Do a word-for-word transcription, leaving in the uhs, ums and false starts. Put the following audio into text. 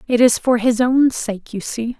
It is for his own sake, you see.